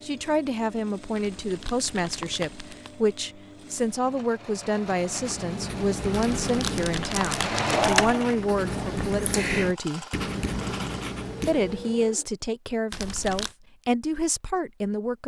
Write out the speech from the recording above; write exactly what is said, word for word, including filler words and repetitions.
She tried to have him appointed to the postmastership, which, since all the work was done by assistants, was the one sinecure in town, the one reward for political purity. Fitted he is to take care of himself and do his part in the work